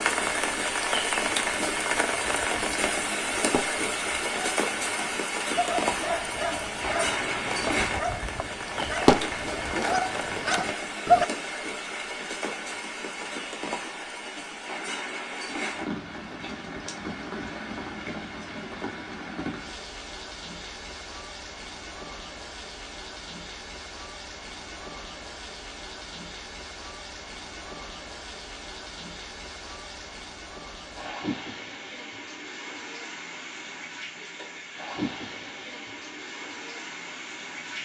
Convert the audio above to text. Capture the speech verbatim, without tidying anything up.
(no speech)